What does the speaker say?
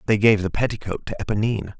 They gave the petticoat to Éponine.